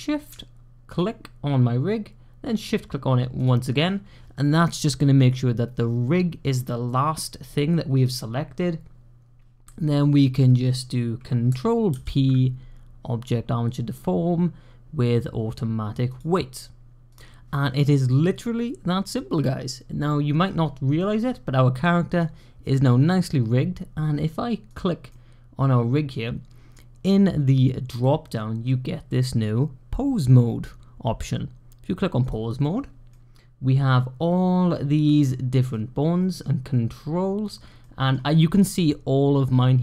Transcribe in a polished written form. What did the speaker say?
shift click on my rig, then shift click on it once again, and that's just going to make sure that the rig is the last thing that we have selected. And then we can just do Control P, object armature deform with automatic weight. And it is literally that simple, guys. Now you might not realize it, but our character is now nicely rigged, and if I click on our rig here, in the drop down you get this new pose mode option. If you click on pose mode, we have all these different buttons and controls, and you can see all of mine